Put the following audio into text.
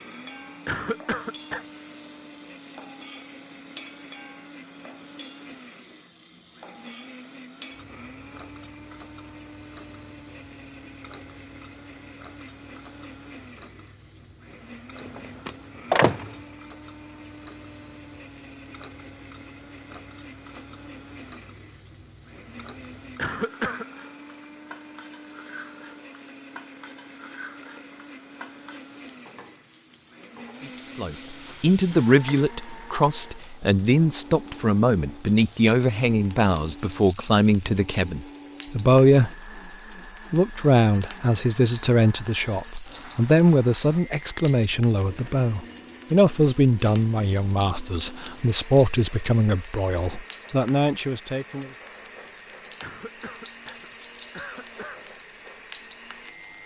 Slope, entered the rivulet, crossed, and then stopped for a moment beneath the overhanging boughs before climbing to the cabin. The bowyer looked round as his visitor entered the shop, and then with a sudden exclamation lowered the bow. "Enough has been done, my young masters, and the sport is becoming a broil." That night she was taken